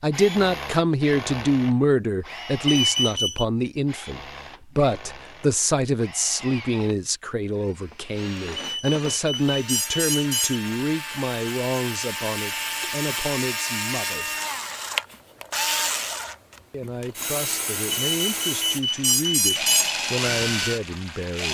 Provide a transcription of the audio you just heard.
I did not come here to do murder, at least not upon the infant. But the sight of it sleeping in its cradle overcame me, and of a sudden I determined to wreak my wrongs upon it and upon its mother. And I trust that it may interest you to read it when I am dead and buried.